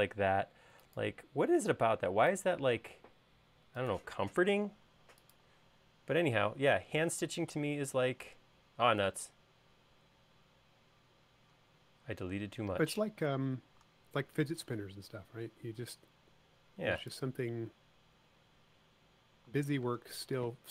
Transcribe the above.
like that. Like, what is it about that? Why is that, like, I don't know, comforting? But anyhow, yeah, hand stitching to me is like, oh, nuts. I deleted too much. It's like fidget spinners and stuff, right? You just, yeah, it's just something. Busy work still